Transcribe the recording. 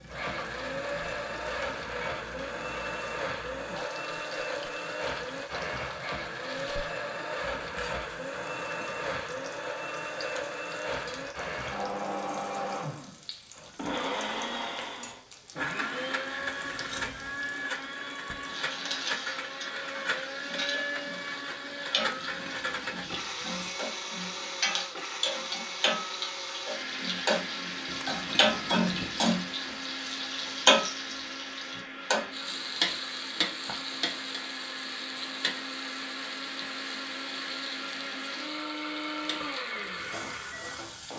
(no speech)